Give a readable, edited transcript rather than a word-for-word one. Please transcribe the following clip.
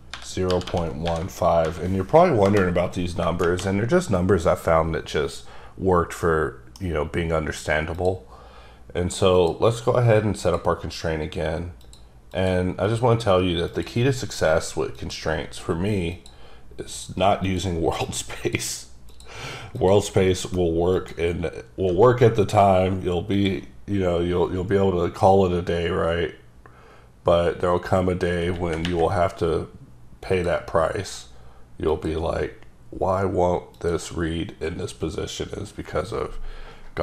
0.15. And you're probably wondering about these numbers, and they're just numbers I found that just worked for, you know, being understandable. And so let's go ahead and set up our constraint again. And I just want to tell you that the key to success with constraints for me is not using world space. World space will work, and will work at the time. You'll be, you know, you'll be able to call it a day, right? But there will come a day when you will have to pay that price. You'll be like, why won't this read in this position? Is because of